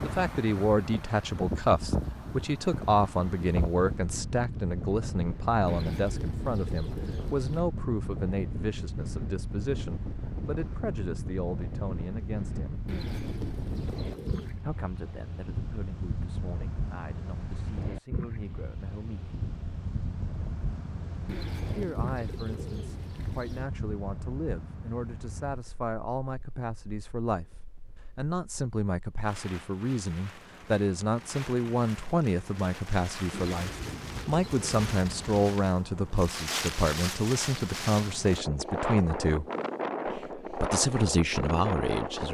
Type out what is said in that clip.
The fact that he wore detachable cuffs, which he took off on beginning work and stacked in a glistening pile on the desk in front of him, was no proof of innate viciousness of disposition, but it prejudiced the old Etonian against him. How comes it then that at the polling booth this morning I did not perceive a single Negro in the whole meeting? Here I, for instance, quite naturally want to live in order to satisfy all my capacities for life, and not simply my capacity for reasoning, that is, not simply 1/20th of my capacity for life. Mike would sometimes stroll round to the postage department to listen to the conversations between the two. But the civilization of our age has